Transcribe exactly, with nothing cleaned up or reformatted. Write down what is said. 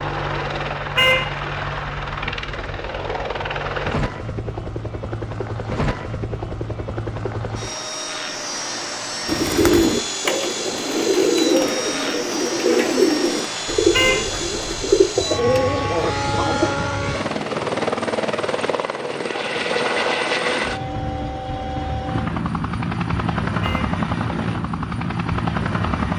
(no speech)